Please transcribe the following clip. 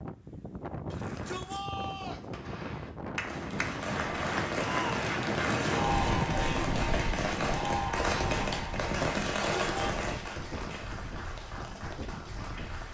(no speech)